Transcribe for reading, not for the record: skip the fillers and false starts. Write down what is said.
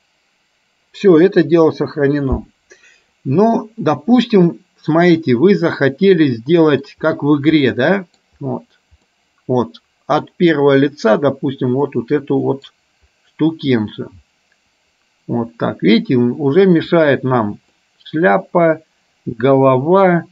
Все, это дело сохранено. Но, допустим, смотрите, вы захотели сделать, как в игре, да? Вот. От первого лица, допустим, вот эту вот штукенцию. Вот так. Видите, уже мешает нам шляпа, голова.